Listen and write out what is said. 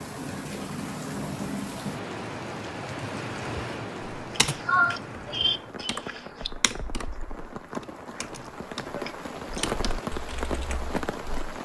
(no speech)